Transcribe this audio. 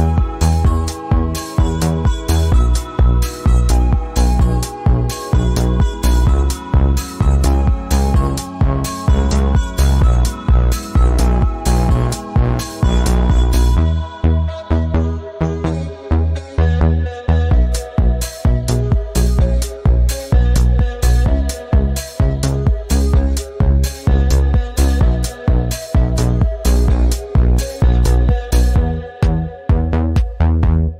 (no speech)